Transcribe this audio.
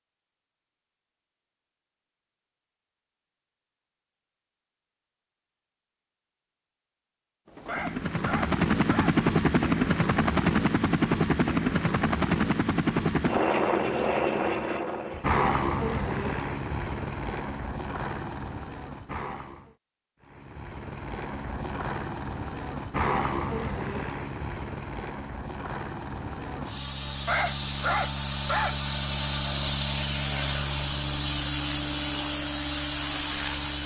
(no speech)